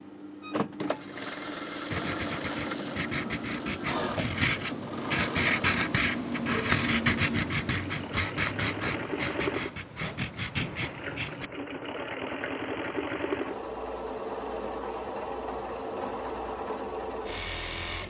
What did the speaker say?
(no speech)